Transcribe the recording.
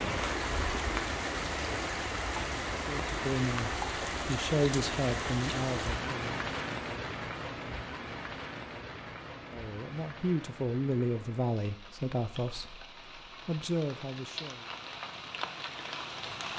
He shaved his head from the elbow. Oh, that beautiful lily of the valley, said Athos. Observe how the shade...